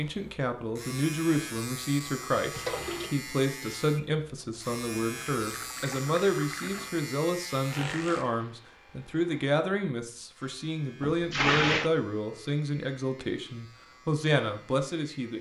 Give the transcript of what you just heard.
ancient capital, the New Jerusalem receives her Christ. He placed a sudden emphasis on the word her. As a mother receives her zealous sons into her arms, and through the gathering mists, foreseeing the brilliant glory of thy rule, sings in exultation, Hosanna, blessed is he that